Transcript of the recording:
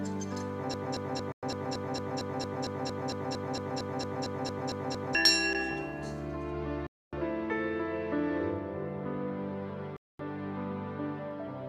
(no speech)